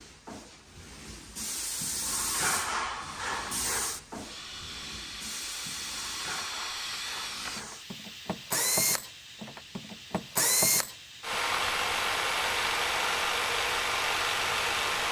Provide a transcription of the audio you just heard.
(no speech)